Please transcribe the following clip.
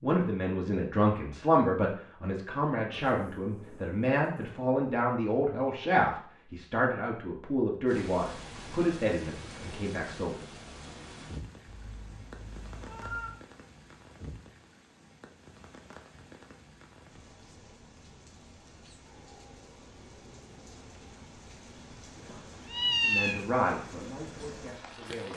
One of the men was in a drunken slumber, but on his comrade shouting to him that a man had fallen down the old hell shaft, he started out to a pool of dirty water, put his head in it, and came back sober. The man arrived for a lifeboat guest to the railway.